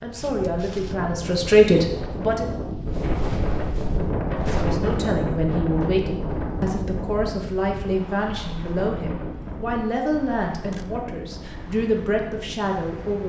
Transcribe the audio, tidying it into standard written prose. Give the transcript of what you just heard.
I'm sorry our little plan is frustrated, but there is no telling when he will waken, as if the course of life lay vanishing below him, while level land and waters drew the breadth of shadow over